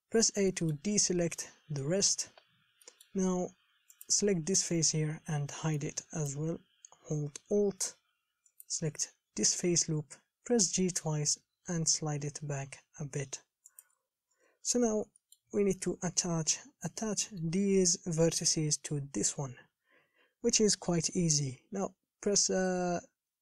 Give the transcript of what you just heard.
Press A to deselect the rest. Now select this face here and hide it as well. Hold Alt, select this face loop, press G twice and slide it back a bit. So now we need to attach these vertices to this one, which is quite easy. Now press